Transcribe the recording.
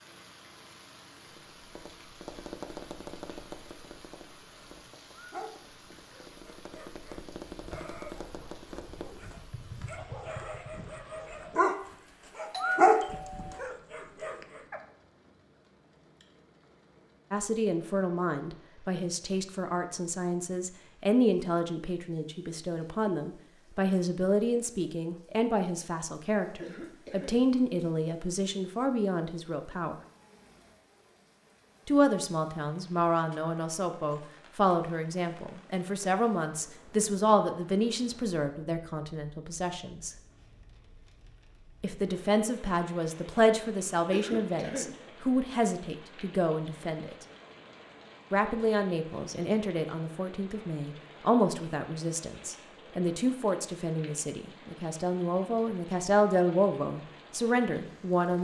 Capacity and fertile mind, by his taste for arts and sciences, and the intelligent patronage he bestowed upon them, by his ability in speaking, and by his facile character, obtained in Italy a position far beyond his real power. 2 other small towns, Maurano and Osopo, followed her example, and for several months this was all that the Venetians preserved of their continental possessions. If the defense of Padua is the pledge for the salvation of Venice, who would hesitate to go and defend it? Rapidly on Naples, and entered it on the 14th of May, almost without resistance, and the 2 forts defending the city, the Castel Nuovo and the Castel del Uovo, surrendered, one on